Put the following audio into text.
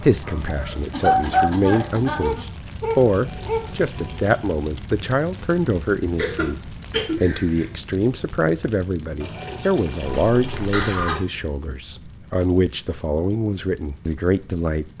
His compassionate sentence remained unfinished, for, just at that moment, the child turned over in his sleep, and to the extreme surprise of everybody, there was a large label on his shoulders, on which the following was written: "The great delight